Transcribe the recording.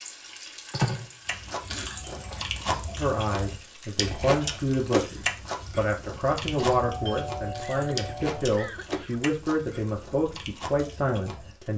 Her eyes as they plunged through the bushes, but after crossing a watercourse and climbing a steep hill, she whispered that they must both keep quite silent, and